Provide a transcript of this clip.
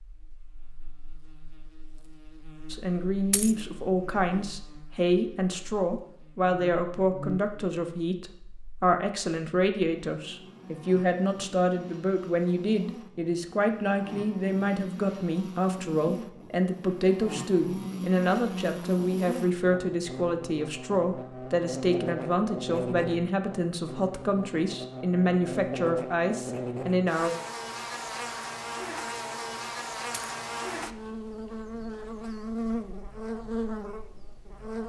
and green leaves of all kinds, hay and straw, while they are poor conductors of heat, are excellent radiators. If you had not started the boat when you did, it is quite likely they might have got me, after all, and the potatoes too. In another chapter we have referred to this quality of straw that is taken advantage of by the inhabitants of hot countries in the manufacture of ice and in our